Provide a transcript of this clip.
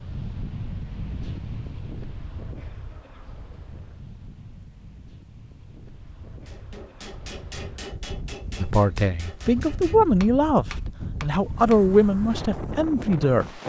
The partay. Think of the woman he loved, and how other women must have envied her.